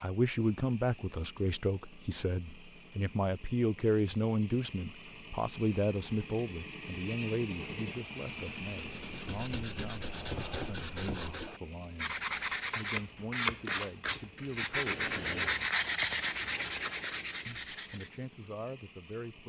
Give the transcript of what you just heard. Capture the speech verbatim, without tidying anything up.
"I wish you would come back with us, Greystoke," he said, "and if my appeal carries no inducement, possibly that of Smith Oldley and the young lady who just left us may, long in the Johnson, son of Nemo, the lion, against one naked leg, could feel the cold of the air. And the chances are that the very place